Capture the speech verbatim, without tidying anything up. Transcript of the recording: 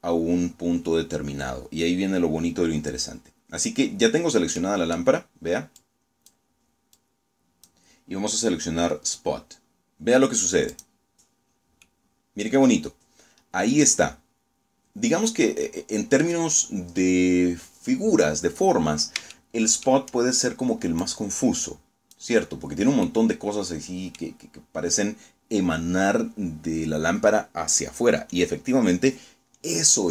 a un punto determinado. Y ahí viene lo bonito y lo interesante. Así que ya tengo seleccionada la lámpara, vea. Y vamos a seleccionar Spot. Vea lo que sucede. Mire qué bonito. Ahí está. Digamos que en términos de figuras, de formas, el Spot puede ser como que el más confuso, ¿cierto? Porque tiene un montón de cosas así que, que, que parecen emanar de la lámpara hacia afuera. Y efectivamente, eso